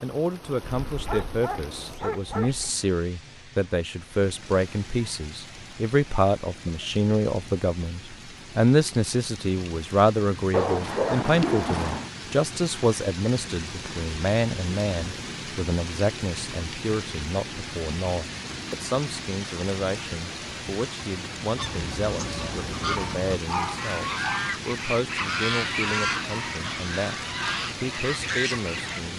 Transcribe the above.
In order to accomplish their purpose, it was necessary that they should first break in pieces every part of the machinery of the government, and this necessity was rather agreeable than painful to them. Justice was administered between man and man with an exactness and purity not before known. But some schemes of innovation, for which he had once been zealous, but was little bad in themselves, were opposed to the general feeling of the country, and that, if he persevered in those schemes,